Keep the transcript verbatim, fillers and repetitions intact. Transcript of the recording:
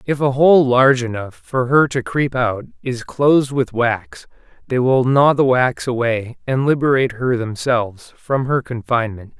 If a hole large enough for her to creep out is closed with wax, they will gnaw the wax away and liberate her themselves from her confinement.